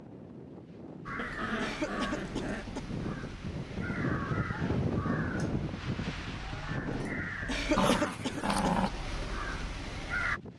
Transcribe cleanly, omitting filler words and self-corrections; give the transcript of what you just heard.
(no speech)